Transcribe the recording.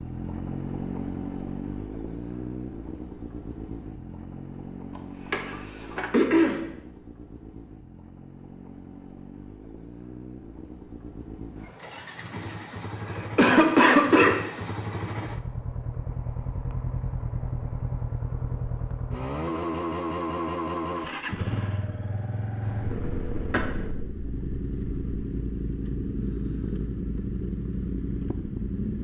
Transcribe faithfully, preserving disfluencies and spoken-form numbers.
(no speech)